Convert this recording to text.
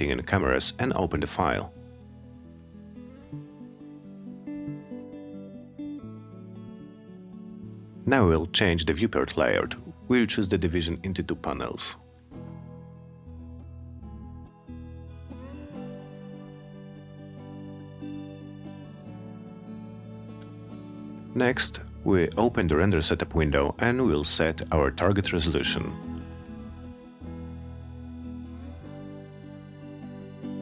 in the cameras and open the file. Now we'll change the viewport layout. We'll choose the division into 2 panels. Next, we open the render setup window and we'll set our target resolution.